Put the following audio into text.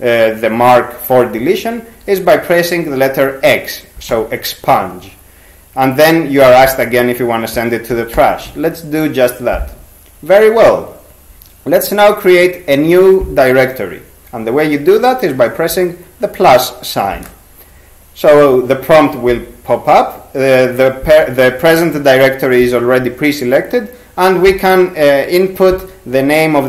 the mark for deletion is by pressing the letter X, so expunge. And then you are asked again if you want to send it to the trash. Let's do just that. Very well. Let's now create a new directory. And the way you do that is by pressing the plus sign. So the prompt will pop up. The present directory is already pre-selected, and we can input the name of